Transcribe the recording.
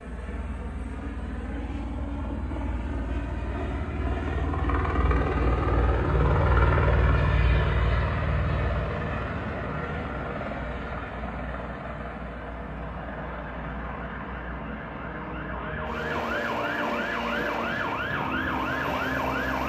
(no speech)